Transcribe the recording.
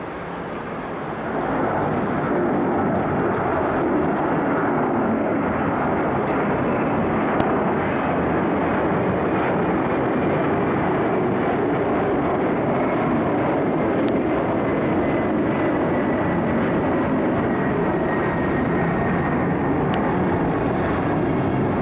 (no speech)